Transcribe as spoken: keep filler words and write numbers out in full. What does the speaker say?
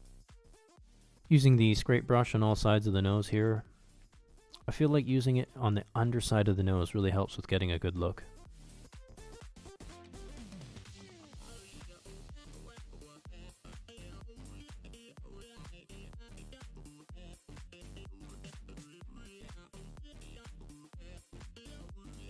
Using the scrape brush on all sides of the nose here, I feel like using it on the underside of the nose really helps with getting a good look.